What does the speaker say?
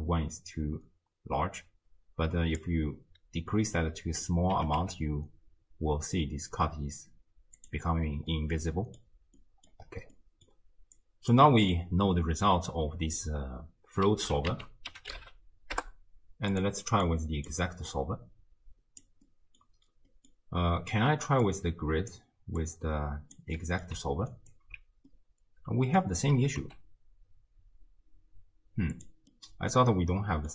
1 is too large. But if you decrease that to a small amount, you will see this cut is becoming invisible. Okay. So now we know the result of this float solver. And let's try with the exact solver. Can I try with the grid with the exact solver? We have the same issue. I thought we don't have the